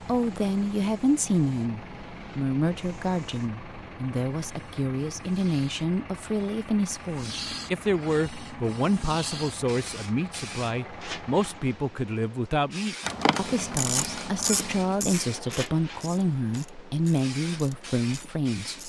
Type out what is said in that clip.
Oh, then you haven't seen him, murmured her guardian, and there was a curious intonation of relief in his voice. If there were but one possible source of meat supply, most people could live without meat. Poppy stars, as the child insisted upon calling her, and Maggie were firm friends.